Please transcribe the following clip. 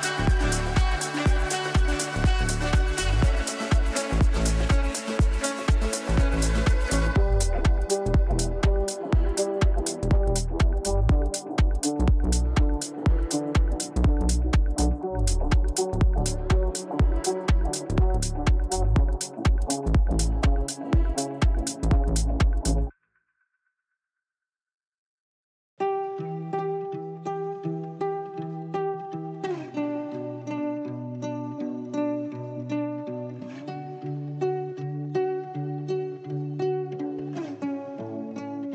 (no speech)